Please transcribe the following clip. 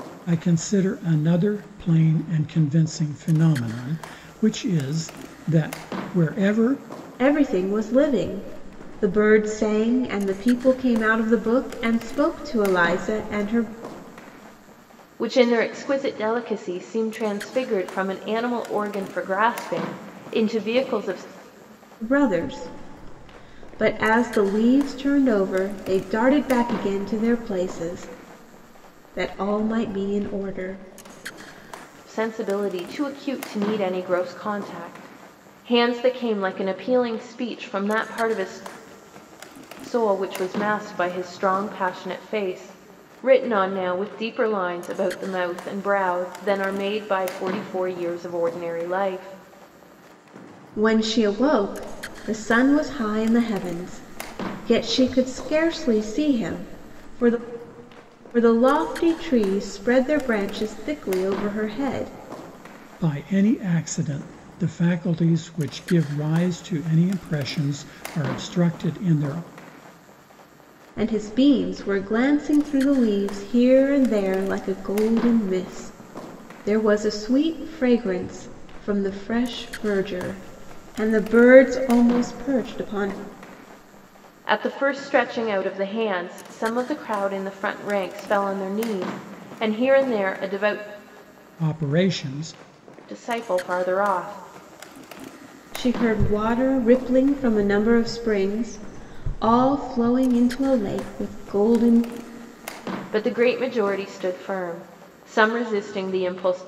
I consider another plain and convincing phenomenon, which is that wherever everything was living, the birds sang and the people came out of the book and spoke to Eliza and her, which in their exquisite delicacy seemed transfigured from an animal organ for grasping into vehicles of brothers. But as the leaves turned over, they darted back again to their places, that all might be in order. Sensibility too acute to need any gross contact. Hands that came like an appealing speech from that part of his soul which was masked by his strong, passionate face, written on now with deeper lines about the mouth and brows than are made by 44 years of ordinary life. When she awoke, the sun was high in the heavens, yet she could scarcely see him, for the lofty trees spread their branches thickly over her head. By any accident, the faculties which give rise to any impressions are obstructed in their and his beams were glancing through the leaves here and there like a golden mist. There was a sweet fragrance from the fresh verdure, and the birds almost perched upon her. At the first stretching out of the hands, some of the crowd in the front ranks fell on their knees, and here and there a devout operations disciple farther off. She heard water rippling from a number of springs, all flowing into a lake with golden. But the great majority stood firm, some resisting the impulse